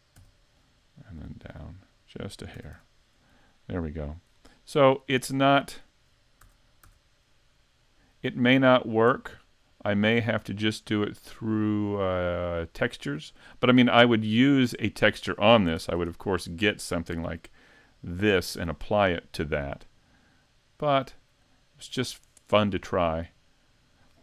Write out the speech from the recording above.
and then down just a hair. There we go. So it's not, it may not work. I may have to just do it through textures. But I mean, I would use a texture on this. I would, of course, get something like this and apply it to that. But it's just fun to try.